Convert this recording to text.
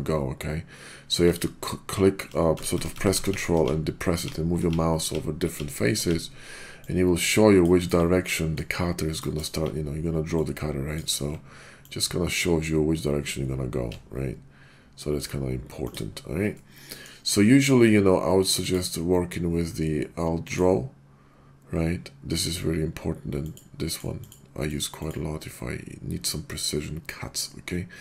go, okay? So you have to click sort of press Control and depress it and move your mouse over different faces, and it will show you which direction the cutter is going to start. You know, you're going to draw the cutter, right? So just kind of shows you which direction you're going to go, right? So that's kind of important, all right? So usually, you know, I would suggest working with the Alt Draw, right? This is really important, and this one I use quite a lot if I need some precision cuts, okay?